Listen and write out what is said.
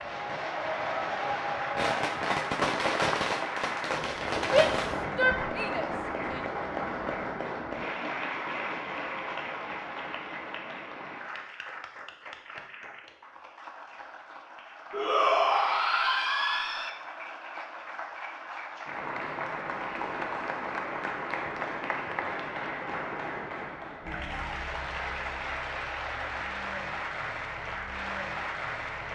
(no speech)